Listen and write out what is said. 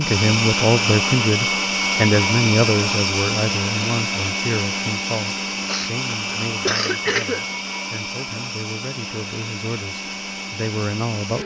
to him with all their kindred, and as many others as were either in want or in fear of King Saul, came and made a gathering together, and told him they were ready to obey his orders. They were in all about